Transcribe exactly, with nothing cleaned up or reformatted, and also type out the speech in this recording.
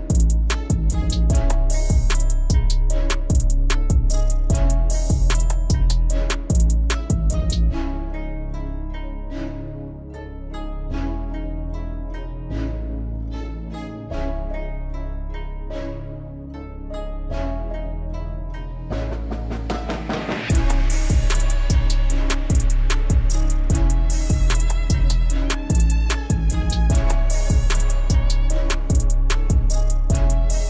(no speech)